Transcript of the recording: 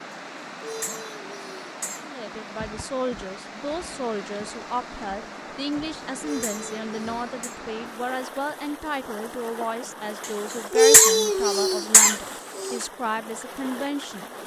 Humiliated by the soldiers, those soldiers who upheld the English ascendancy on the north of the Tweed were as well entitled to a voice as those who garrisoned the Tower of London, described as a convention